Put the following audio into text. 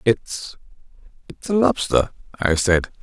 It's a lobster, I said.